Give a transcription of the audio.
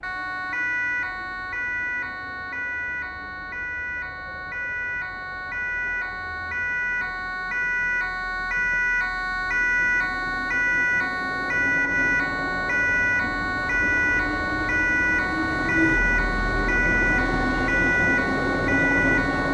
(no speech)